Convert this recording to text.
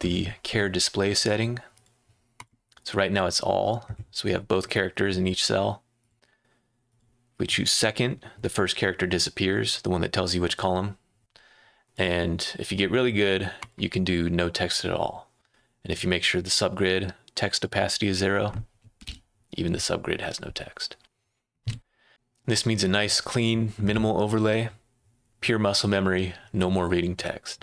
the care display setting. So right now it's all. So we have both characters in each cell. If we choose second, the first character disappears, the one that tells you which column. And if you get really good, you can do no text at all. And if you make sure the subgrid text opacity is 0, even the subgrid has no text. This means a nice, clean, minimal overlay, pure muscle memory, no more reading text.